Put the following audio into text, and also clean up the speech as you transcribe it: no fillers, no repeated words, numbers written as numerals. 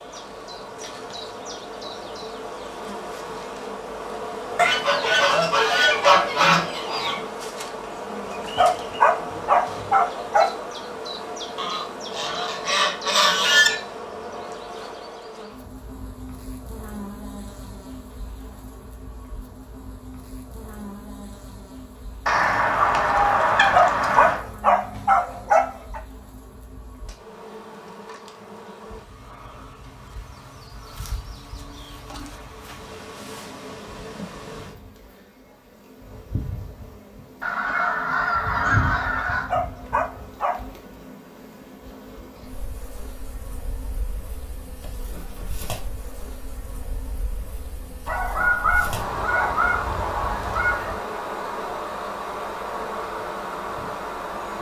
(no speech)